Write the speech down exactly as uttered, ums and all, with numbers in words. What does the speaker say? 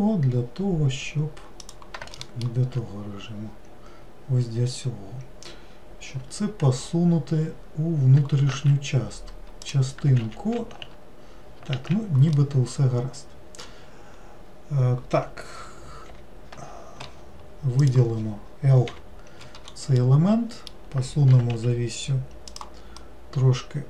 для того, щоб від того режиму, ось для цього, щоб це посунути у внутрішню частину. частинку. Так, ну, нібито все гаразд. Е, так, виділимо L цей елемент, посунемо завісю трошки